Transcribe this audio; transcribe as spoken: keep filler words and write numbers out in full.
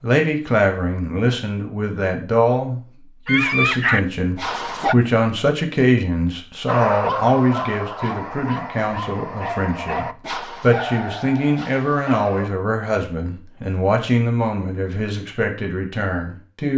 Lady Clavering listened with that dull, useless attention which on such occasions sorrow always gives to the prudent counsel of friendship. But she was thinking ever and always of her husband, and watching the moment of his expected return. To